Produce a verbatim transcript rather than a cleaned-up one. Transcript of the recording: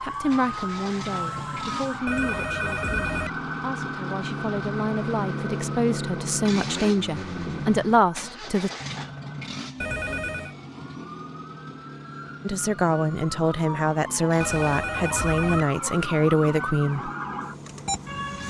Captain Rackham one day, before he knew that she was a woman, asked her why she followed a line of life that exposed her to so much danger, and at last to the to Sir Gawain and told him how that Sir Lancelot had slain the knights and carried away the queen.